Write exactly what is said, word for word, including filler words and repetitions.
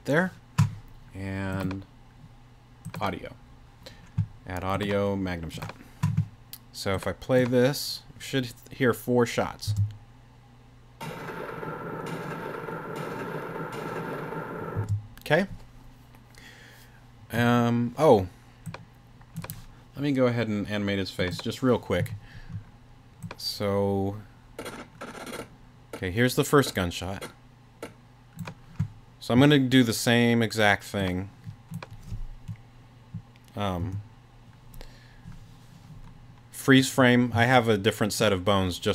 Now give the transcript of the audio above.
there. And audio. Add audio, Magnum shot. So if I play this, you should hear four shots. Okay. Um, oh. Let me go ahead and animate his face just real quick. So, okay, here's the first gunshot. So I'm going to do the same exact thing. Um, freeze frame. I have a different set of bones just